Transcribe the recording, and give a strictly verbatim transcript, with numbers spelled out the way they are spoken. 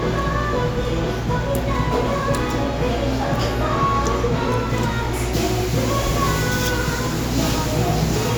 (no speech)